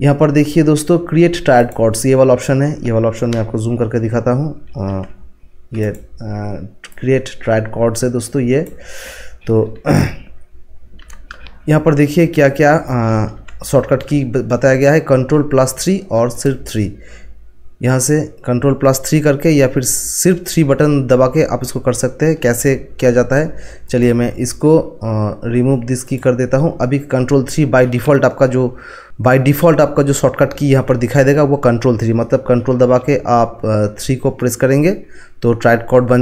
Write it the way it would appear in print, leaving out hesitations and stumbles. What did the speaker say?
यहाँ पर देखिए दोस्तों क्रिएट टायर्ड कॉर्ड्स, ये वाला ऑप्शन है। ये वाला ऑप्शन मैं आपको जूम करके दिखाता हूँ। ये क्रिएट टायर्ड कॉर्ड्स है दोस्तों ये। तो यहाँ पर देखिए क्या क्या शॉर्टकट की बताया गया है। Ctrl+3 और सिर्फ 3, यहाँ से Ctrl+3 करके या फिर सिर्फ 3 बटन दबा के आप इसको कर सकते हैं। कैसे किया जाता है चलिए मैं इसको रिमूव दिस की कर देता हूँ। अभी Ctrl+3 बाय डिफ़ॉल्ट आपका जो शॉर्टकट की यहाँ पर दिखाई देगा वो Ctrl+3, मतलब कंट्रोल दबा के आप 3 को प्रेस करेंगे तो टायर्ड कॉर्ड बन